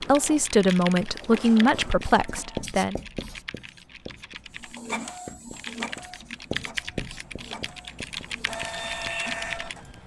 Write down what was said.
Elsie stood a moment, looking much perplexed, then,